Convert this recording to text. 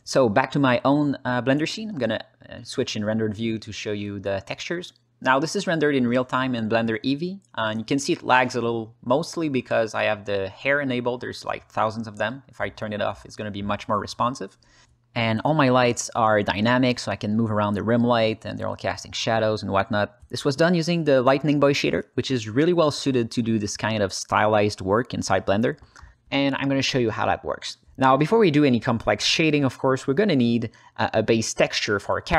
So back to my own Blender scene, I'm gonna switch in rendered view to show you the textures. Now this is rendered in real time in Blender Eevee, and you can see it lags a little, mostly because I have the hair enabled. There's like thousands of them. If I turn it off, it's gonna be much more responsive. And all my lights are dynamic, so I can move around the rim light, and they're all casting shadows and whatnot. This was done using the Lightning Boy shader, which is really well suited to do this kind of stylized work inside Blender. And I'm gonna show you how that works. Now, before we do any complex shading, of course, we're gonna need a base texture for our character.